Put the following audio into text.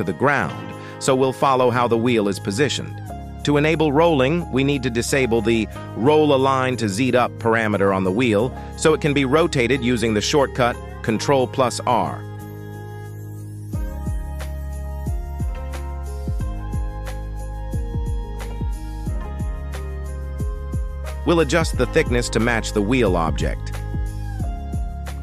to the ground, so we'll follow how the wheel is positioned. To enable rolling, we need to disable the Roll Align to Z Up parameter on the wheel, so it can be rotated using the shortcut Ctrl+R. We'll adjust the thickness to match the wheel object.